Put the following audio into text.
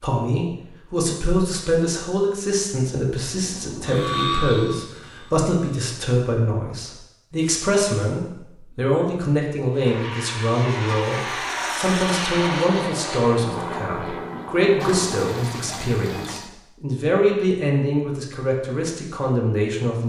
Pommy, who was supposed to spend his whole existence in a persistent attempt to repose, must not be disturbed by noise. The expressmen, their only connecting link with this surrounding world, sometimes told wonderful stories of the camp, great gusto in his experience, invariably ending with his characteristic condemnation of